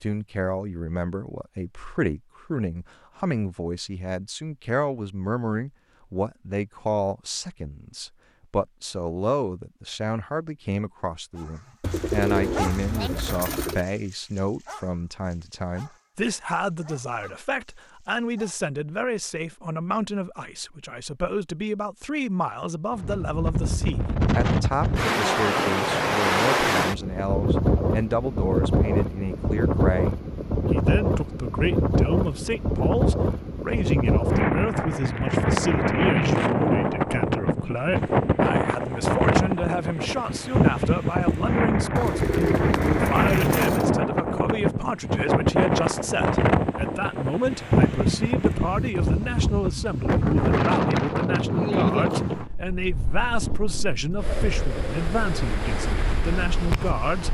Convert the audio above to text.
Soon Carol, you remember, what a pretty crooning, humming voice he had. Soon Carol was murmuring what they call seconds, but so low that the sound hardly came across the room. And I came in with a soft bass note from time to time. This had the desired effect, and we descended very safe on a mountain of ice, which I supposed to be about 3 miles above the level of the sea. At the top of the staircase were more palms and aloes and double doors painted in a clear gray. He then took the great dome of St. Paul's, raising it off the earth with as much facility as you would a decanter of clay. I had the misfortune to have him shot soon after by a blundering sportsman who fired at him instead of a covey of partridges which he had just set. At that moment, I perceived a party of the National Assembly who had rallied with the National Guards, and a vast procession of fishwomen advancing against me. The National Guards